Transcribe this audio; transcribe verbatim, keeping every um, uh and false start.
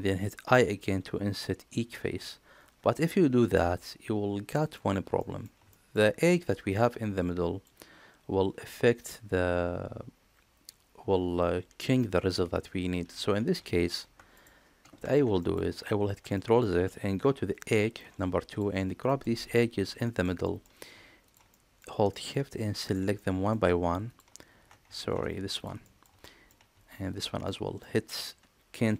then hit I again to insert each face. But if you do that, you will get one problem. The egg that we have in the middle will affect the will uh, change the result that we need. So in this case, what I will do is I will hit Control Z and go to the egg number two and grab these edges in the middle. Hold Shift and select them one by one. Sorry, this one and this one as well. Hit Ctrl